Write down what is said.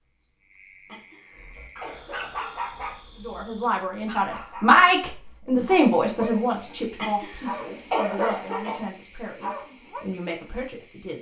The door of his library and shouted, "Mike!" in the same voice that had once chipped off pieces of the weapon on the Kansas prairies. "When you make a purchase, it is